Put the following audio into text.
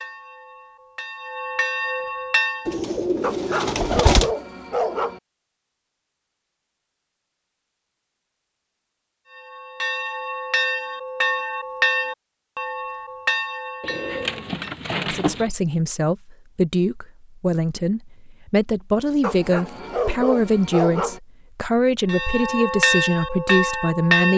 Expressing himself, the Duke, Wellington, meant that bodily vigour, power of endurance, courage and rapidity of decision are produced by the manly